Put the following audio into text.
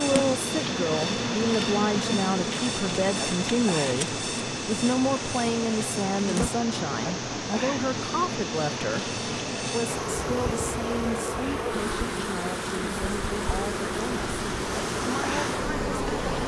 Little sick girl, being obliged now to keep her bed continually, with no more playing in the sand and sunshine, although her cough had left her, was still the same sweet, patient child who resembled all the illness. My whole heart was beating.